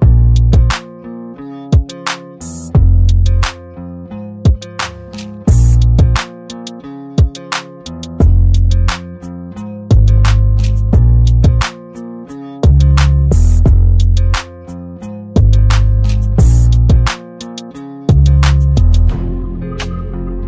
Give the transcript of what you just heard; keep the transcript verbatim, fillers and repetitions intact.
(no speech)